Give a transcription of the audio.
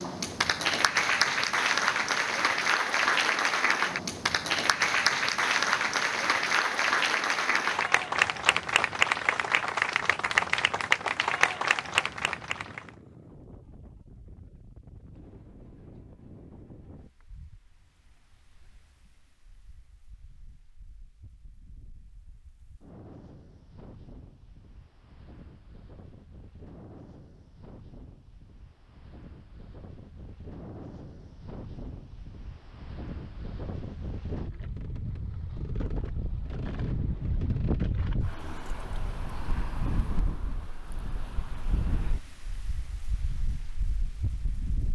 (no speech)